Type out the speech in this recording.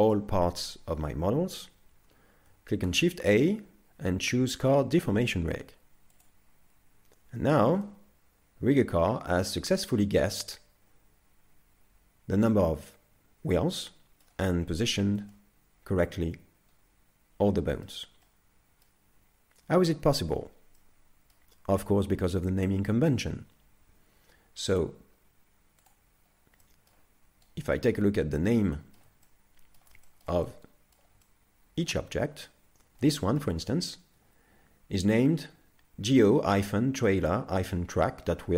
all parts of my models, click on Shift A and choose Car Deformation Rig. And now, RiggerCar has successfully guessed the number of wheels and positioned correctly all the bones. How is it possible? Of course, because of the naming convention. So, if I take a look at the name of each object, this one, for instance, is named geo-trailer-track.wheel